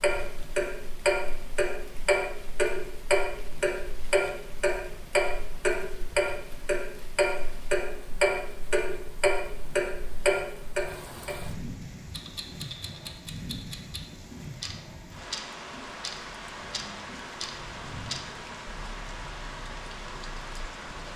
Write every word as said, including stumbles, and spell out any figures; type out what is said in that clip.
(no speech)